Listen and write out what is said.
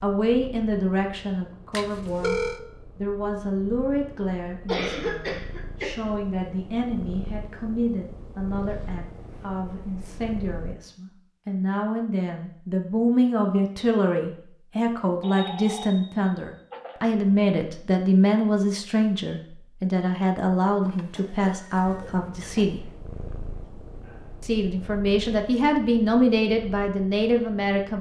Away in the direction of Koravor, there was a lurid glare in the sky, showing that the enemy had committed another act of incendiarism. And now and then, the booming of artillery echoed like distant thunder. I admitted that the man was a stranger and that I had allowed him to pass out of the city. Received information that he had been nominated by the Native American